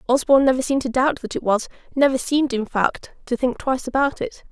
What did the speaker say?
Osborne never seemed to doubt that it was, never seemed, in fact, to think twice about it.